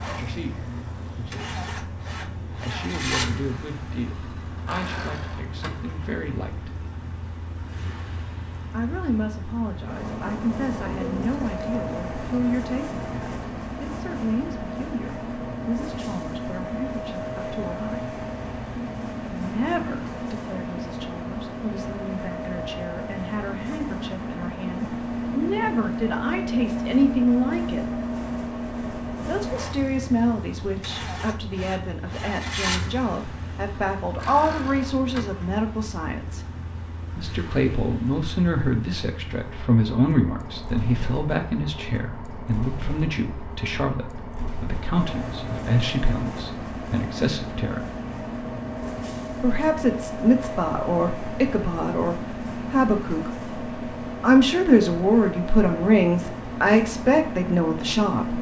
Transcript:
You see, I should be able to do a good deal. I should like to pick something very light. I really must apologize. I confess I had no idea what peculiar taste. It certainly is peculiar. Mrs. Chalmers put her handkerchief up to her eye. Never, declared Mrs. Chalmers, who was leaning back in her chair and had her handkerchief in her hand, never did I taste anything like it. Those mysterious maladies which, up to the advent of Aunt Jane Jolliffe, have baffled all the resources of medical science. Mr. Claypole no sooner heard this extract from his own remarks than he fell back in his chair and looked from the Jew to Charlotte with a countenance of ashy paleness and excessive terror. Perhaps it's mitzvah or Ichabod or Habakkuk. I'm sure there's a word you put on rings. I expect they'd know at the shop.